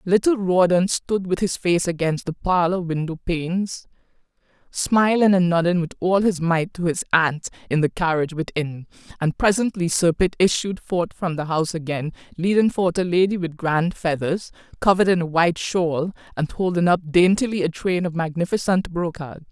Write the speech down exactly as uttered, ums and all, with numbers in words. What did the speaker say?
Little Rawdon stood with his face against the parlor window panes, smiling and nodding with all his might to his aunt in the carriage within, and presently Sir Pitt issued forth from the house again, leading forth a lady with grand feathers, covered in a white shawl, and holding up daintily a train of magnificent brocade.